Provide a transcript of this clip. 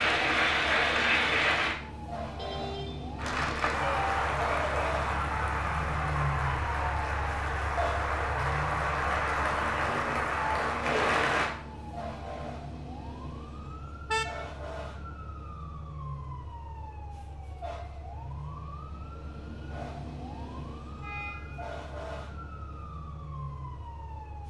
(no speech)